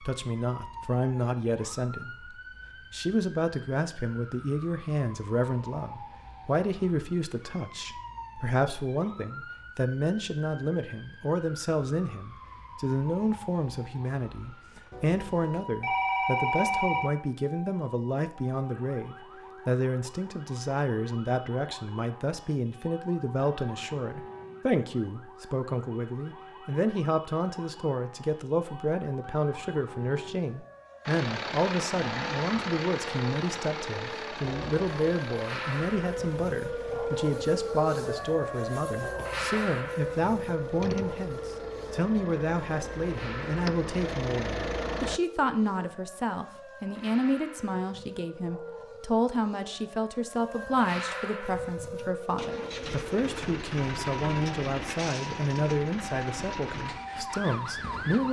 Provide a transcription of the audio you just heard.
Touch me not, for I am not yet ascended. She was about to grasp him with the eager hands of reverent love. Why did he refuse the touch? Perhaps for one thing, that men should not limit him, or themselves in him, to the known forms of humanity, and for another, that the best hope might be given them of a life beyond the grave, that their instinctive desires in that direction might thus be infinitely developed and assured. "Thank you," spoke Uncle Wiggily, and then he hopped on to the store to get the loaf of bread and the pound of sugar for Nurse Jane. Then, all of a sudden, along through the woods came Nettie Stubtail, the little bear boy, and Nettie had some butter, which he had just bought at the store for his mother. "Sir, if thou have borne him hence, tell me where thou hast laid him, and I will take him away." But she thought not of herself, and the animated smile she gave him told how much she felt herself obliged for the preference of her father. The first who came saw one angel outside and another inside the sepulchre. Stones,